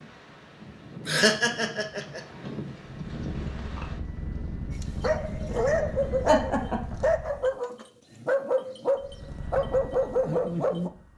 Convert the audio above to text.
(no speech)